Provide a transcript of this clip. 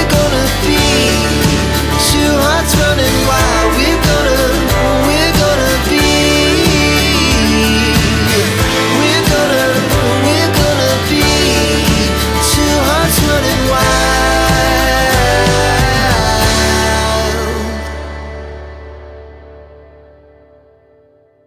gonna be two hearts running wild. We're gonna be. We're gonna be two hearts running wild.